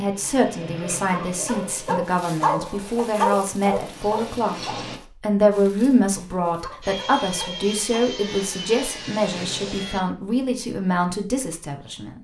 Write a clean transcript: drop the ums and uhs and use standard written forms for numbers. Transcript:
had certainly resigned their seats in the government before the heralds met at 4 o'clock, and there were rumors abroad that others would do so if the suggested measures should be found really to amount to disestablishment.